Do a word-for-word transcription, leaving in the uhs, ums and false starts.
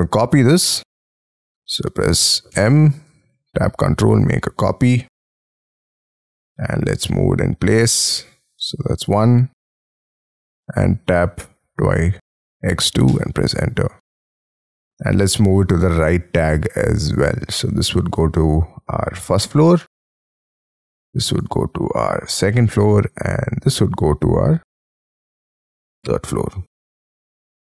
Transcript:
copy this. So press M, tap Control, make a copy. And let's move it in place. So that's one. And tap Y X two and press enter. And let's move it to the right tag as well. So this would go to our first floor. This would go to our second floor. And this would go to our third floor.